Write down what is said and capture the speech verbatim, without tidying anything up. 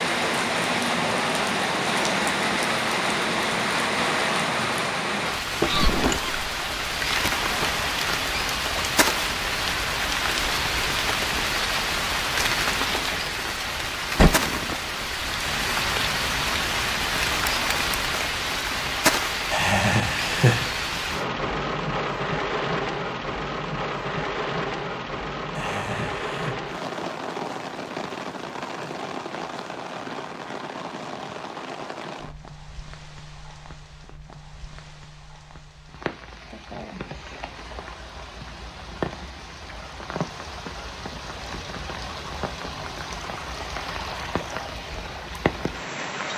(no speech)